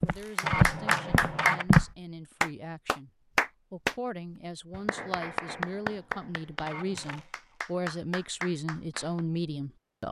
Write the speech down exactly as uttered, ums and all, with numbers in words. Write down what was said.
for there is a distinction in ends and in free action. According as one's life is merely accompanied by reason, or as it makes reason its own medium.